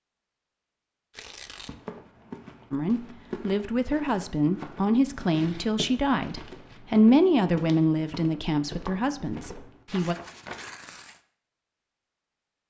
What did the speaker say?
Cameron lived with her husband on his claim till she died, and many other women lived in the camps with their husbands.